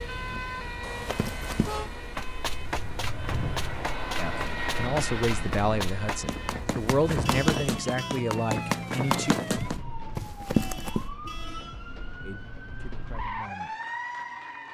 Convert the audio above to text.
And also raise the Valley of the Hudson. The world has never been exactly alike. Any two to the present moment.